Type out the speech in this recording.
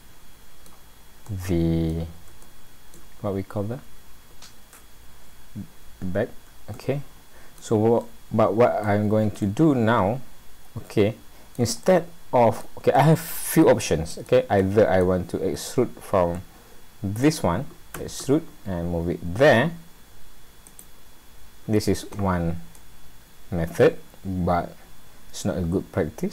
the what we call that, back. Okay, so but what I'm going to do now, okay, instead of, okay, I have few options. Okay, either I want to extrude from this one, extrude and move it there. This is one method, but it's not a good practice.